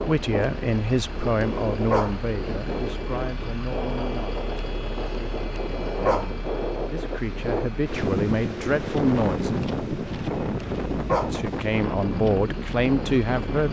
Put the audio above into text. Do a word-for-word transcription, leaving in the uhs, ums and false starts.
Whittier, in his poem of Norumbega, describes a Northern night. This creature habitually made dreadful noises. Who came on board claimed to have heard